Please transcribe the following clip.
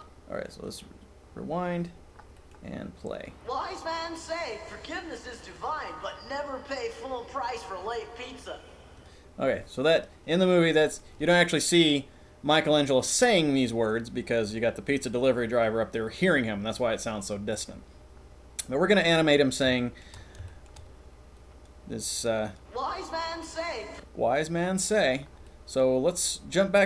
Alright, so let's rewind and play. Wise men say forgiveness is divine, but never pay full price for late pizza. Okay, so that, in the movie, that's, you don't actually see Michelangelo saying these words because you got the pizza delivery driver up there hearing him. That's why it sounds so distant. But we're going to animate him saying this, wise man say. Wise man say. So let's jump back